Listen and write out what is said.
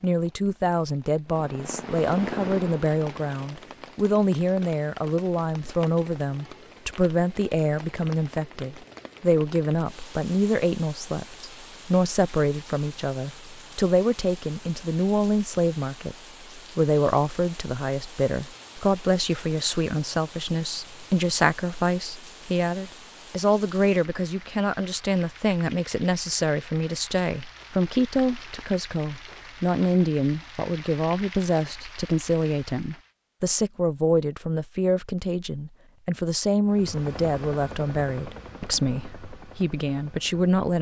Nearly 2,000 dead bodies lay uncovered in the burial ground, with only here and there a little lime thrown over them to prevent the air becoming infected. They were given up, but neither ate nor slept, nor separated from each other, till they were taken into the New Orleans slave market, where they were offered to the highest bidder. God bless you for your sweet unselfishness, and your sacrifice, he added, is all the greater because you cannot understand the thing that makes it necessary for me to stay. From Quito to Cuzco, not an Indian but would give all he possessed to conciliate him. The sick were avoided from the fear of contagion, and for the same reason the dead were left unburied. "He began, but she would not let